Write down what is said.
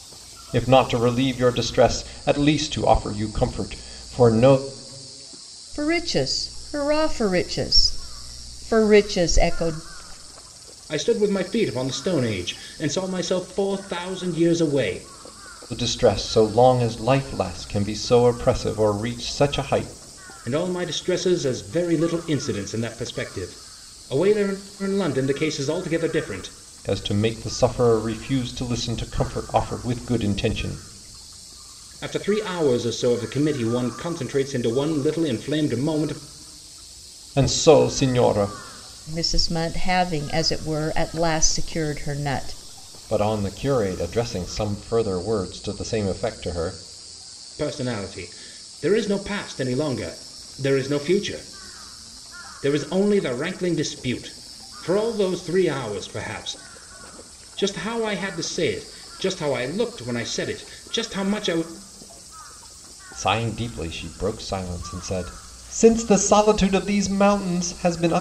if not to relieve your distress, at least to offer you comfort, for riches, hurrah for riches! For riches, echoed. I stood with my feet upon the Stone Age, and saw myself 4,000 years away. The distress, so long as life lasts, can be so oppressive or reach such a height. And all my distresses as very little incidents in that perspective. Away there in London the case is altogether different. As to make the sufferer refuse to listen to comfort offered with good intention. After 3 hours or so of the committee, one concentrates into one little inflamed moment of... And so, Signora... Mrs. Munt having, as it were, at last secured her nut. But on the curate addressing some further words to the same effect to her. Personality. There is no past any longer. There is no future. There is only the rankling dispute. For all those 3 hours, perhaps. Just how I had to say it. Just how I looked when I said it. Just how much I... Sighing deeply, she broke silence and said, "Since the solitude of these mountains has been